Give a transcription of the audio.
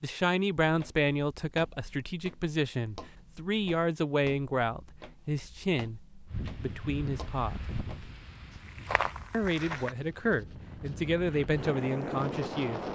The shiny brown spaniel took up a strategic position 3 yards away and growled, his chin between his paws. He narrated what had occurred, and together they bent over the unconscious youth.